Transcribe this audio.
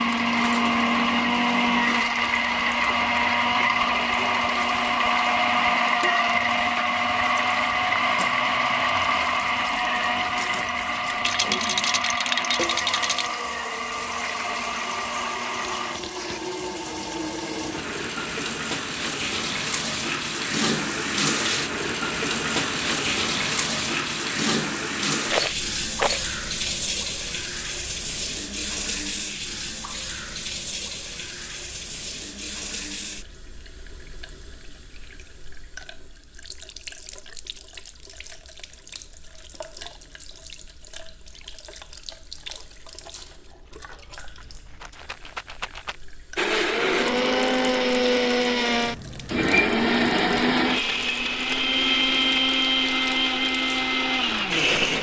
(no speech)